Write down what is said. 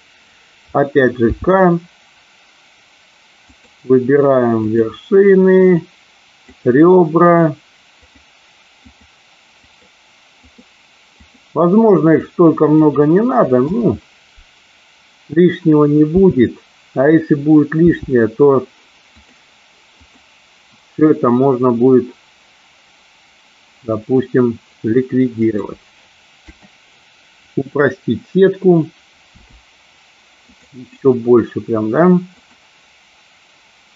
Опять же К. Выбираем вершины, ребра. Возможно, их столько много не надо, но лишнего не будет. А если будет лишнее, то все это можно будет, допустим, ликвидировать. Упростить сетку. Еще больше прям, да?